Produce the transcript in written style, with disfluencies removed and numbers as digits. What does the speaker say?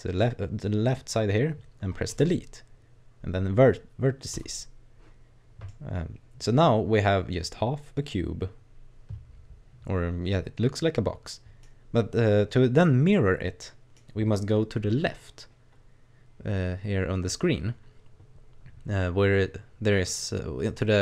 to the left side here and press delete, and then vertices. So now we have just half a cube, or yeah, it looks like a box. But to then mirror it, we must go to the left here on the screen, where there is to the